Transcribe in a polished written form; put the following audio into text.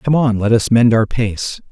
Come on, let us mend our pace.